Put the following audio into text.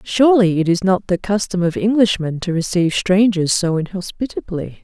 Surely it is not the custom of Englishmen to receive strangers so inhospitably.